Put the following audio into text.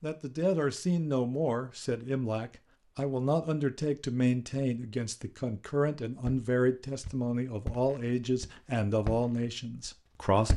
That the dead are seen no more, said Imlac, I will not undertake to maintain against the concurrent and unvaried testimony of all ages and of all nations. Crossed